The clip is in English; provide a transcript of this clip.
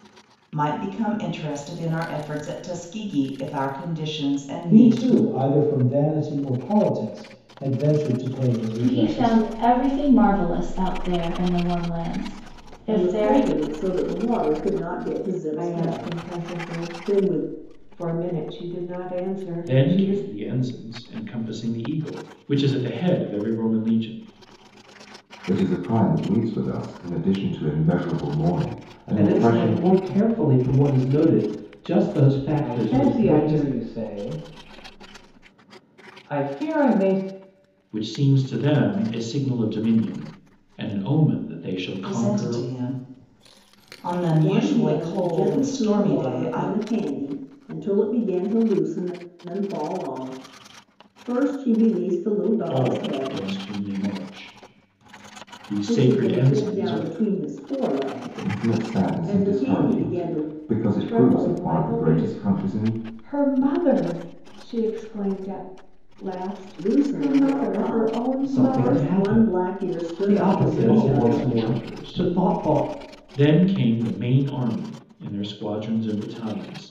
might become interested in our efforts at Tuskegee if our conditions and needs. He too, either from vanity or politics, had ventured to claim his resources. He found everything marvelous out there in the warm lands. If there so that the water could not get his zips. I asked him questions for a minute. She did not answer. Then came the ensigns encompassing the eagle, which is at the head of every Roman legion. It is a pride that meets with us, in addition to immeasurable mourning. And extract more carefully from what is noted, just those factors. Fancy I hear you say, I fear I may... Which seems to them a signal of dominion, and an omen that they shall conquer. To him. On an unusually cold and stormy day, I was handy until it began to loosen and then fall off. First, she released the little dog's head. These sacred ensigns down between his forelegs, and the candy began to because it proves that one of the greatest countries in her mother, she exclaimed at last. Her mother, her own mother. One black ear stood the opposite once more to thoughtful. Then came the main army in their squadrons and battalions.